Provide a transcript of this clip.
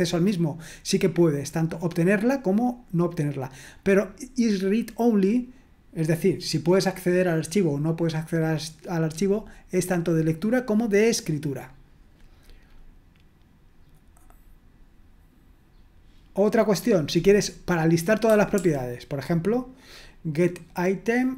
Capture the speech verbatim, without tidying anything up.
acceso al mismo, sí que puedes tanto obtenerla como no obtenerla. Pero is read only, es decir, si puedes acceder al archivo o no puedes acceder al, al archivo, es tanto de lectura como de escritura. Otra cuestión, si quieres, para listar todas las propiedades, por ejemplo, get item